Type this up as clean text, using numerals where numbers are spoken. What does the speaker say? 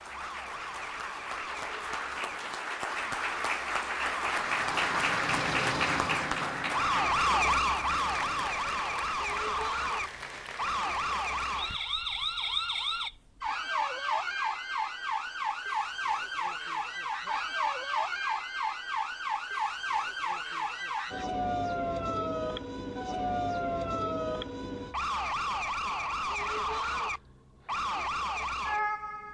(no speech)